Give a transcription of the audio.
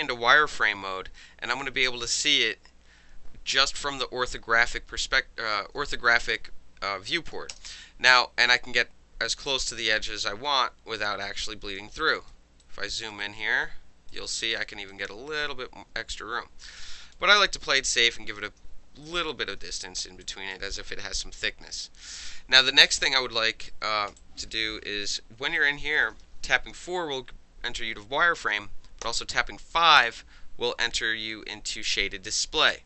into wireframe mode, and I'm going to be able to see it just from the orthographic viewport. Now, and I can get as close to the edge as I want without actually bleeding through. If I zoom in here, you'll see I can even get a little bit extra room. But I like to play it safe and give it a little bit of distance in between it, as if it has some thickness. Now the next thing I would like to do is, when you're in here, tapping 4 will enter you to wireframe, but also tapping 5 will enter you into shaded display.